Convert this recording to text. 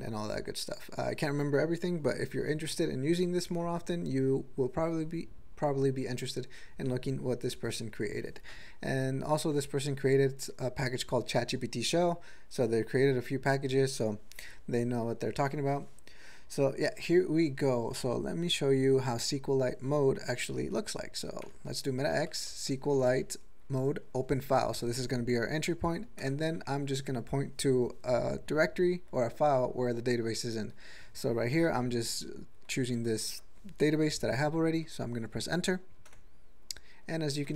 and all that good stuff. I can't remember everything, but if you're interested in using this more often, you will probably be interested in looking what this person created. And also this person created a package called ChatGPT Shell, so they created a few packages, so they know what they're talking about. So yeah, here we go. So let me show you how SQLite mode actually looks like. So let's do MetaX SQLite mode open file. So this is going to be our entry point, and then I'm just going to point to a directory or a file where the database is in. So right here I'm just choosing this database that I have already, so I'm going to press enter, and as you can